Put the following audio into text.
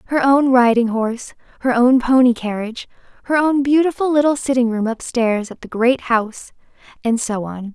Her own riding horse, her own pony carriage, her own beautiful little sitting room upstairs at the great house, and so on.